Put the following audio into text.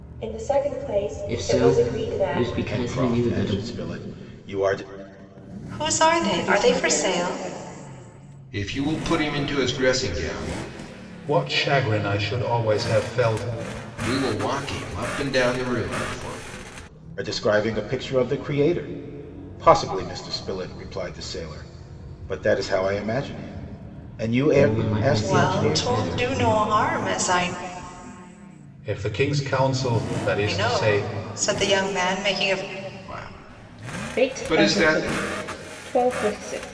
In the second place, if so, it was because he knew that you are. Whose are they? Are they for sale? If you will put him into his dressing gown. What chagrin I should always have felt. We will walk him up and down the room. Are describing a picture of the Creator. Possibly, Mr. Spilett, replied the sailor. But that is how I imagine him. And you asked the engineer. Well, told do no harm, as I... If the King's Council, that is to say... said the young man, making a... Wow. But is that... 12:56.